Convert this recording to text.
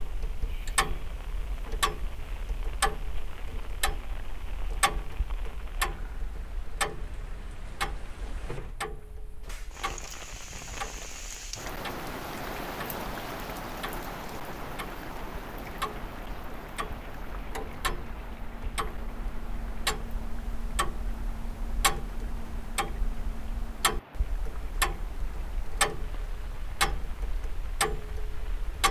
(no speech)